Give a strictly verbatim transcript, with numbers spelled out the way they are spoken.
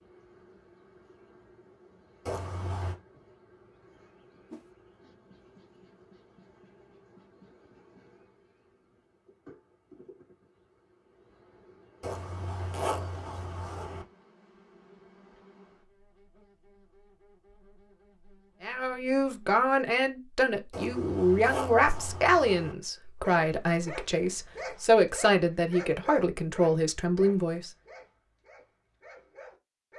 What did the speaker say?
Now you've gone and done it, you young rapscallions! Cried Isaac Chase, so excited that he could hardly control his trembling voice.